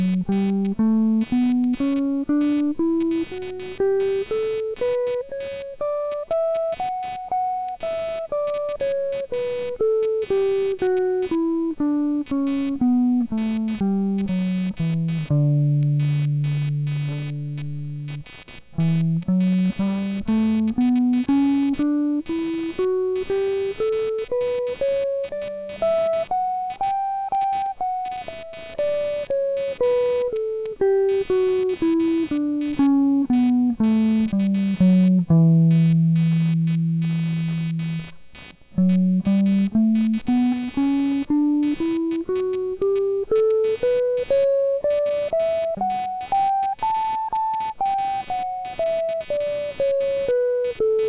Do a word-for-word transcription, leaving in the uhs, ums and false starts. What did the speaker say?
(no speech)